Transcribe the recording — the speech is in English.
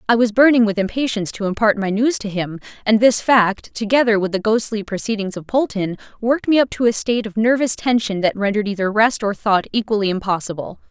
I was burning with impatience to impart my news to him, and this fact, together with the ghostly proceedings of Polton, worked me up to a state of nervous tension that rendered either rest or thought equally impossible.